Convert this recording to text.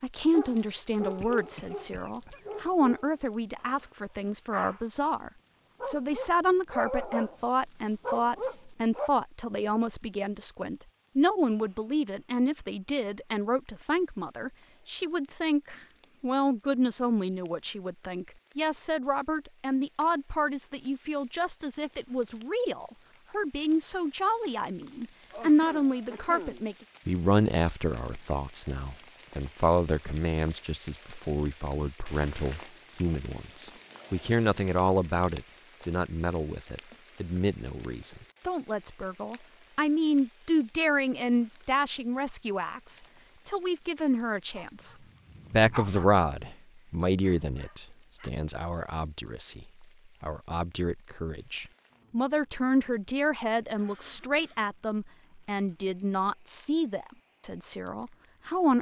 I can't understand a word, said Cyril. How on earth are we to ask for things for our bazaar? So they sat on the carpet and thought and thought and thought till they almost began to squint. No one would believe it, and if they did and wrote to thank Mother, she would think, well, goodness only knew what she would think. Yes, said Robert, and the odd part is that you feel just as if it was real. Her being so jolly, I mean. And not only the carpet making... We run after our thoughts now, and follow their commands just as before we followed parental, human ones. We care nothing at all about it. Do not meddle with it. Admit no reason. Don't let's burgle. I mean, do daring and dashing rescue acts, till we've given her a chance. Back of the rod, mightier than it, stands our obduracy, our obdurate courage. Mother turned her dear head and looked straight at them and did not see them, said Cyril. How on